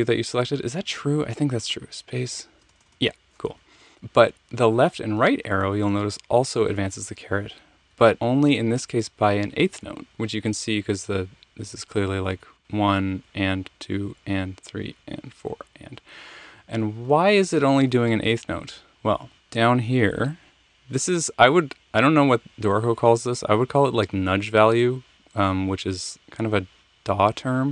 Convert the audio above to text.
that you selected. Is that true? I think that's true. Space. Yeah, cool. But the left and right arrow, you'll notice, also advances the caret, but only in this case by an 1/8 note, which you can see because this is clearly like 1 and 2 and 3 and 4 and why is it only doing an 1/8 note? Well, down here, this is, I don't know what Dorico calls this. I would call it like nudge value, which is kind of a DAW term.